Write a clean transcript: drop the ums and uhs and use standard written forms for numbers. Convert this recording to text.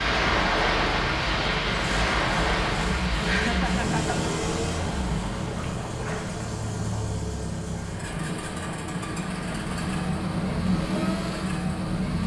(no speech)